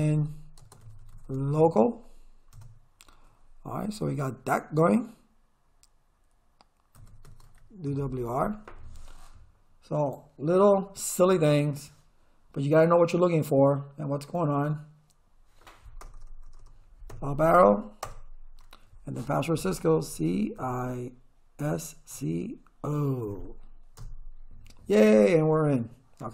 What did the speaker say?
and local. All right, so we got that going. Do WR. So little silly things, but you gotta know what you're looking for and what's going on. Up arrow, and then password Cisco, CISCO. Yay, and we're in.